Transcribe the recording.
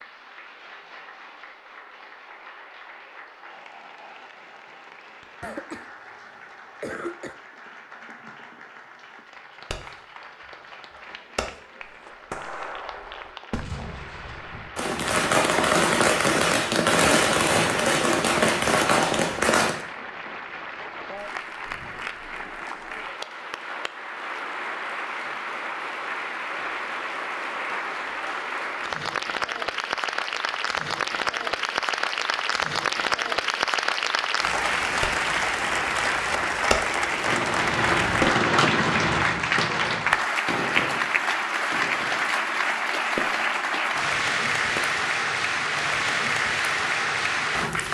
(no speech)